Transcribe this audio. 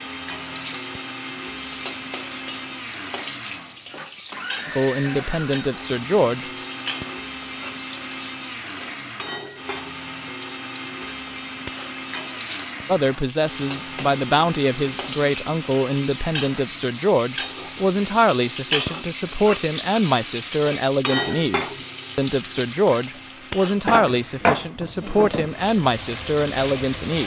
independent of Sir George. Brother possesses by the bounty of his great uncle, independent of Sir George, was entirely sufficient to support him and my sister in elegance and ease. Independent of Sir George was entirely sufficient to support him and my sister in elegance and ease.